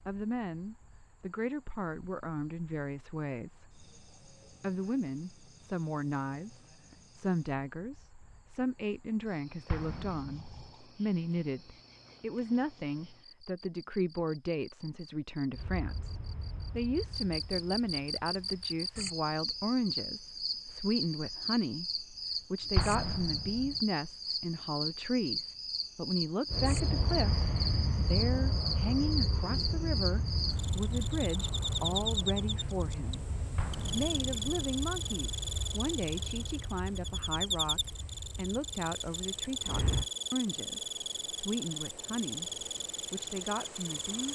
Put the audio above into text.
Of the men, the greater part were armed in various ways. Of the women, some wore knives, some daggers, some ate and drank as they looked on, many knitted. It was nothing that the decree bore date since his return to France. They used to make their lemonade out of the juice of wild oranges, sweetened with honey, which they got from the bees' nests in hollow trees. But when he looked back at the cliff, there, hanging across the river, was a bridge all ready for him, made of living monkeys. One day, Chi-Chi climbed up a high rock and looked out over the treetops. Oranges, sweetened with honey, which they got from the bees'